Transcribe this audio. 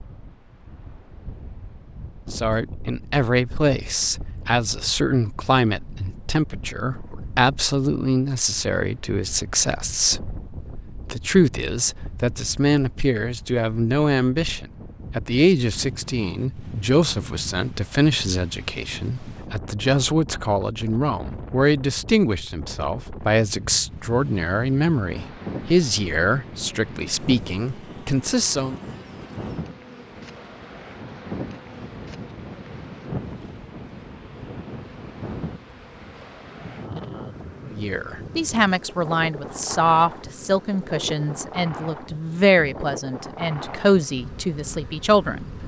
So in every place has a certain climate and temperature absolutely necessary to its success. The truth is that this man appears to have no ambition. At the age of 16, Joseph was sent to finish his education at the Jesuits' college in Rome, where he distinguished himself by his extraordinary memory. His year, strictly speaking, consists of These hammocks were lined with soft, silken cushions and looked very pleasant and cozy to the sleepy children.